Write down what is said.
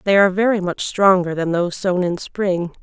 They are very much stronger than those sown in spring.